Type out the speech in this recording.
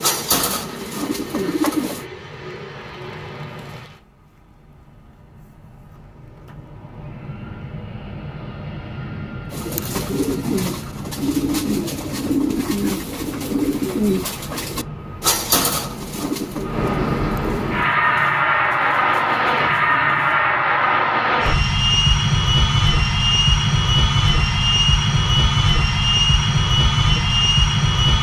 (no speech)